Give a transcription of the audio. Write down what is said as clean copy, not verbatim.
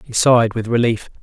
He sighed with relief.